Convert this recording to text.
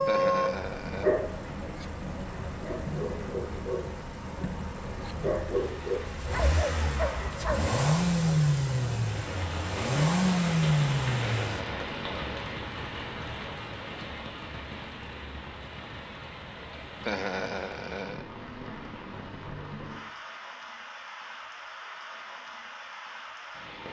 (no speech)